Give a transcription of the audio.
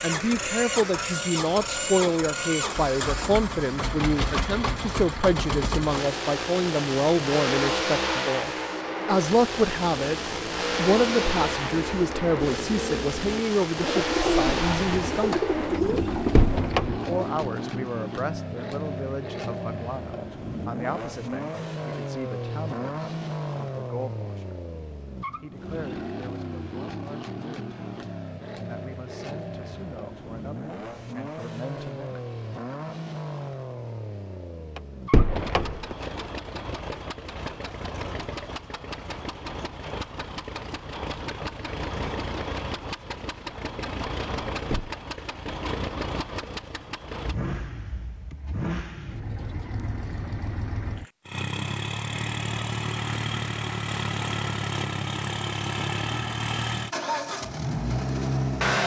And be careful that you do not spoil your case by overconfidence when you attempt to sow prejudice among us by calling them well-born and respectable. As luck would have it, one of the passengers who was terribly seasick was hanging over the ship's side using his stomach. For 4 hours we were abreast the little village of Baguada. On the opposite bank we could see the town marker of the gold washer. He declared there was but one large canoe, and that we must send to Suno for another, and for men to man.